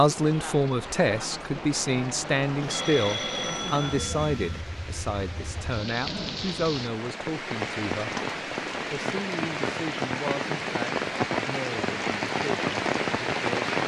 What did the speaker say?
Muslin form of Tess could be seen standing still, undecided, beside this turnout whose owner was talking to her. The seeming decision was in fact ignored.